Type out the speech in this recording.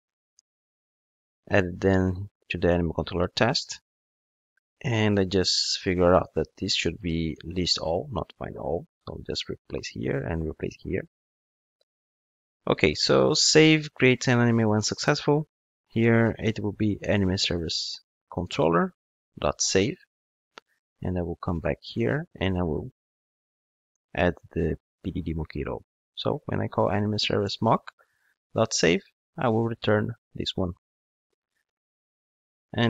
add them to the animal controller test, and I just figure out that this should be list all, not find all. So I'll just replace here and replace here. Okay, so save, create an anime when successful. Here it will be anime service controller dot save, and I will come back here and I will add the PDD Mockito. So when I call anime service mock dot save, I will return this one. And